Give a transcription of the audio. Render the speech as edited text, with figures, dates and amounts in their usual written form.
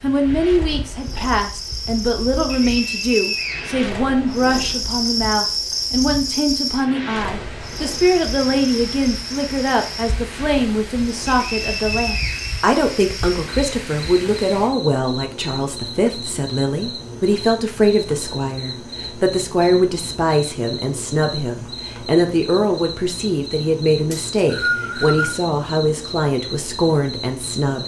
And when many weeks had passed, and but little remained to do, save one brush upon the mouth, and one tint upon the eye, the spirit of the lady again flickered up as the flame within the socket of the lamp. "I don't think Uncle Christopher would look at all well like Charles V," said Lily, but he felt afraid of the squire, that the squire would despise him and snub him, and that the Earl would perceive that he had made a mistake when he saw how his client was scorned and snubbed.